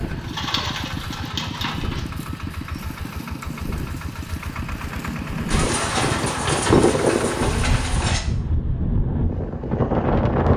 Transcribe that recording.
(no speech)